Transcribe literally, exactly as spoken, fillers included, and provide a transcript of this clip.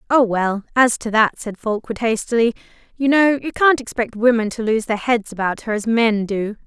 "Oh well, as to that," said Fulkwood hastily, "you know, you can't expect women to lose their heads about her as men do.